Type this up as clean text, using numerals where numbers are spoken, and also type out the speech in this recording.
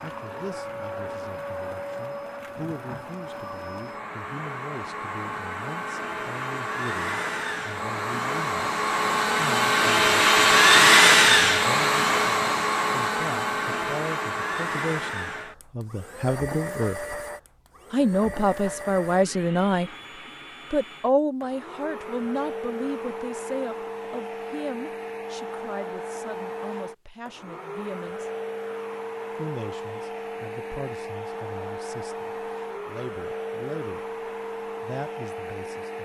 After this magnificent introduction, who would refuse to believe the human race could be immense, harmless living, and when we knew it, cultivation of the habitable earth. I know Papa is far wiser than I, but oh, my heart will not believe what they say of him, she cried with sudden, almost passionate vehemence. The nations are the partisans of a new system. Labor. That is the basis of